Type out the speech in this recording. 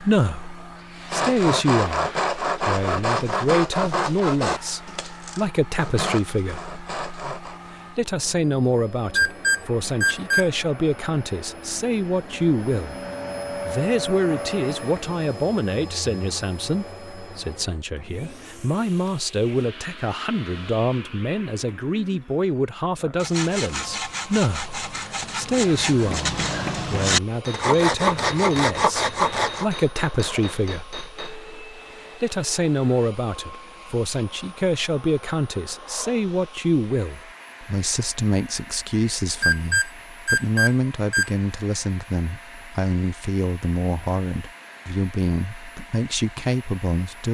No, stay as you are, growing neither greater nor less, like a tapestry figure. Let us say no more about it, for Sanchica shall be a countess, say what you will. There's where it is what I abominate, Senor Samson, said Sancho here. My master will attack 100 armed men as a greedy boy would 6 melons. No, stay as you are, growing neither greater nor less, like a tapestry figure. Let us say no more about it, for Sanchica shall be a countess, say what you will. My sister makes excuses for me, but the moment I begin to listen to them, I only feel the more horrid of your being that makes you capable of doing